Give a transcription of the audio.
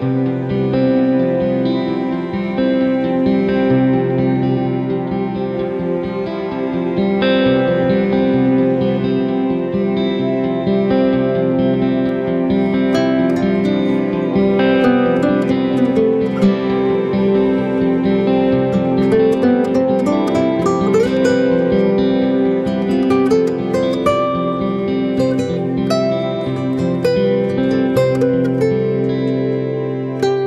(no speech)